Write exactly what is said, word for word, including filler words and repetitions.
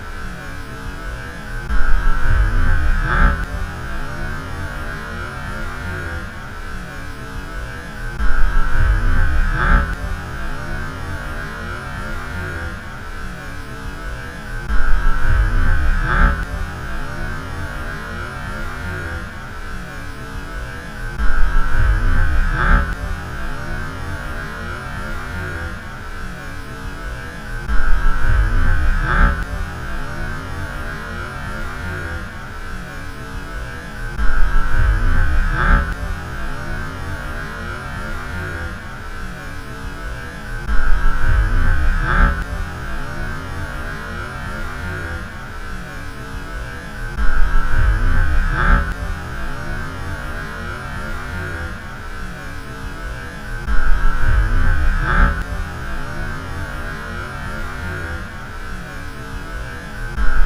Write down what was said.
(no speech)